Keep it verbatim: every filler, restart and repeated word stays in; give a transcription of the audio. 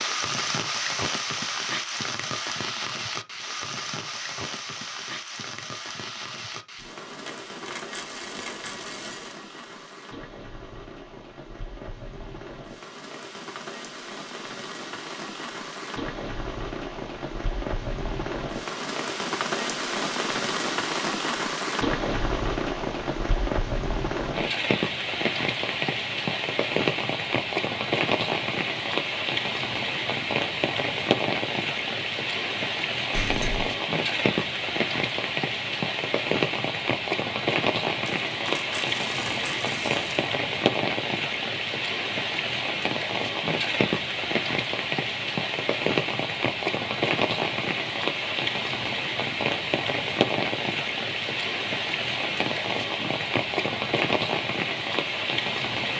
(no speech)